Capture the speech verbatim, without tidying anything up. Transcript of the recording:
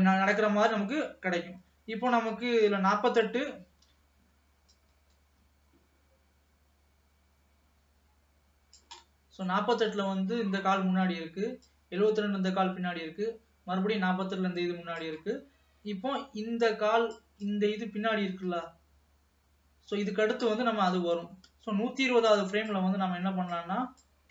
நடக்கிற மாதிரி நமக்கு கிடைக்கும். இப்போ நமக்கு இதுல நாற்பத்தெட்டு ஸோ நாற்பத்தெட்டுல வந்து இந்த கால் முன்னாடி இருக்கு, எழுபத்தி ரெண்டு இந்த கால் பின்னாடி இருக்கு, மறுபடியும் நாற்பத்தெட்டுல இந்த இது முன்னாடி இருக்கு. இப்போ இந்த கால் இந்த இது பின்னாடி இருக்குல்ல, ஸோ இதுக்கு அடுத்து வந்து நம்ம அது வரும். ஸோ நூத்தி இருபதாவது ஃப்ரேம்ல வந்து நம்ம என்ன பண்ணலாம்னா